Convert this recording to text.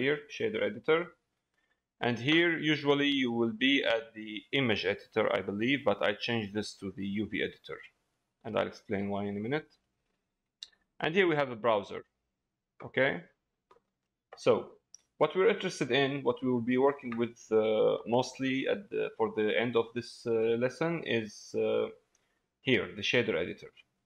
here, shader editor, and here usually you will be at the image editor, I believe, but I changed this to the UV editor, and I'll explain why in a minute. And here we have a browser. Okay, so what we're interested in, what we will be working with mostly for the end of this lesson is here, the shader editor.